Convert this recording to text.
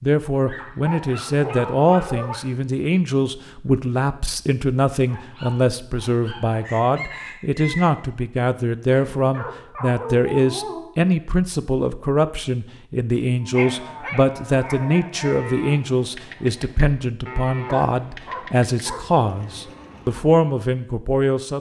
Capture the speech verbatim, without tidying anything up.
Therefore, when it is said that all things, even the angels, would lapse into nothing unless preserved by God, it is not to be gathered therefrom that there is any principle of corruption in the angels, but that the nature of the angels is dependent upon God as its cause. The form of incorporeal substance